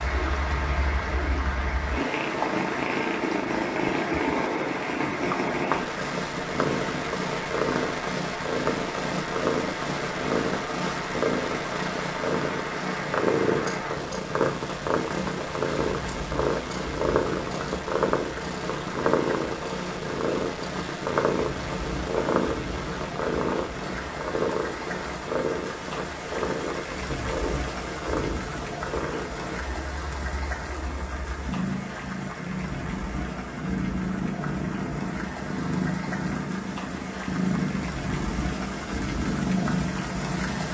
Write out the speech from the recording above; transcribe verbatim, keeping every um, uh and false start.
(no speech)